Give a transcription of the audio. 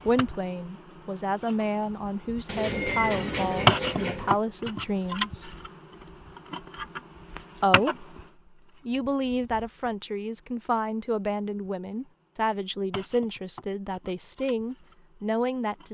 Gwynplaine was as a man on whose head a tile falls from the palace of dreams. "Oh, you believe that effrontery is confined to abandoned women, savagely disinterested that they sting, knowing that to